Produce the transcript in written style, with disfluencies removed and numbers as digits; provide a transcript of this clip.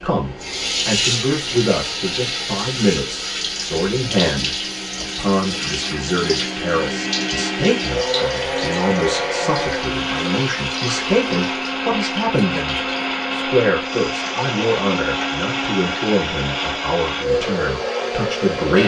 Come and converse with us for just 5 minutes, sword in hand, upon this deserted terrace. Mistaken, and almost suffocated by emotions. Mistaken? What has happened then? Swear first, on your honor, not to inform him of our return. Touch the grave.